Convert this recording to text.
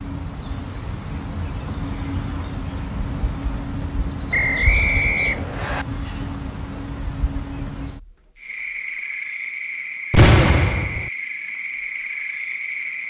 (no speech)